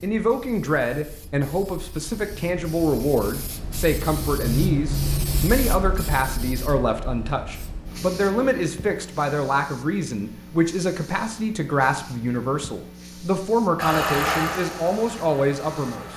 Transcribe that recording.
In evoking dread and hope of specific tangible reward, say comfort and ease, many other capacities are left untouched. But their limit is fixed by their lack of reason, which is a capacity to grasp the universal. The former connotation is almost always uppermost.